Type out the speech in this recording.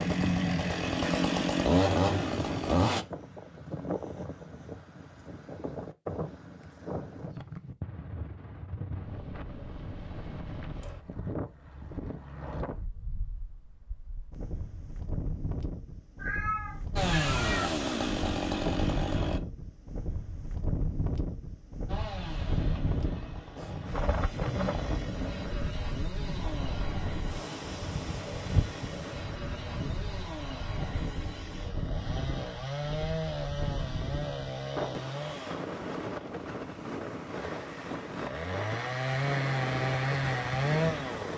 (no speech)